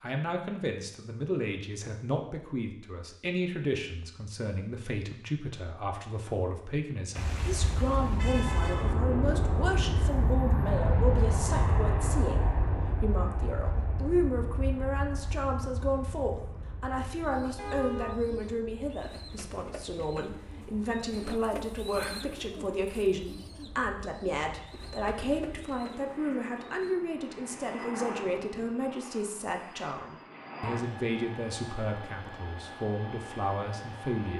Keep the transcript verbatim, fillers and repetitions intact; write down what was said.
I am now convinced that the Middle Ages have not bequeathed to us any traditions concerning the fate of Jupiter after the fall of paganism. This grand bonfire of our most worshipful Lord Mayor will be a sight worth seeing, remarked the Earl. The rumour of Queen Miranda's charms has gone forth, and I fear I must own that rumour drew me hither, responded Sir Norman, inventing a polite little word of fiction for the occasion. And let me add that I came to find that rumour had underrated instead of exaggerated Her Majesty's sad charm. He has invaded their superb capitals, formed of flowers and foliage,